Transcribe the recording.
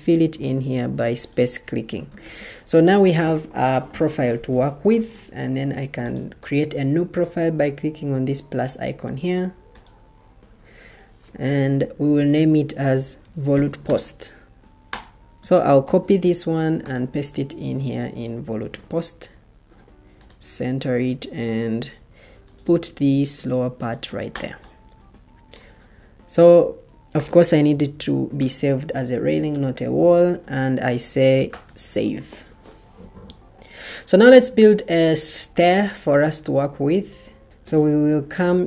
fill it in here by space clicking. So now we have a profile to work with, and then I can create a new profile by clicking on this plus icon here, and we will name it as Volute Post. So I'll copy this one and paste it in here in Volute Post, center it, and put this lower part right there. So of course I need it to be saved as a railing, not a wall, and I say save. So now let's build a stair for us to work with. So we will come